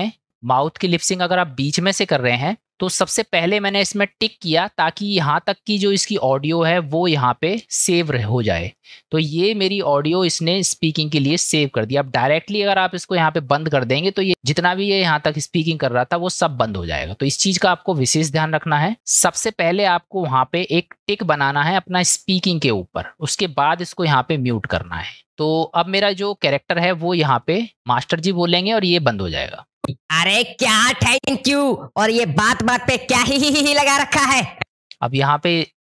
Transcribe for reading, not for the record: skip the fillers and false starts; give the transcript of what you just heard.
Mouth की lip sync अगर आप बीच में से कर रहे हैं तो सबसे पहले मैंने इसमें टिक किया ताकि यहाँ तक की जो इसकी ऑडियो है वो यहाँ पे सेव हो जाए। तो ये मेरी ऑडियो इसने स्पीकिंग के लिए सेव कर दिया। अब डायरेक्टली अगर आप इसको यहाँ पे बंद कर देंगे तो ये जितना भी ये यहाँ तक स्पीकिंग कर रहा था वो सब बंद हो जाएगा। तो इस चीज का आपको विशेष ध्यान रखना है। सबसे पहले आपको वहाँ पे एक टिक बनाना है अपना स्पीकिंग के ऊपर, उसके बाद इसको यहाँ पे म्यूट करना है। तो अब मेरा जो कैरेक्टर है वो यहाँ पे मास्टर जी बोलेंगे और ये बंद हो जाएगा। अरे क्या थैंक यू, और ये बात बात पे क्या ही लगा रखा है। अब यहाँ पे